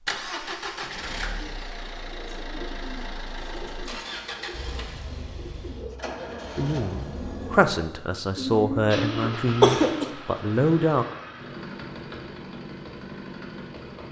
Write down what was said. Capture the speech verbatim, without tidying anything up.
Crescent, as I saw her in my dreams, but low down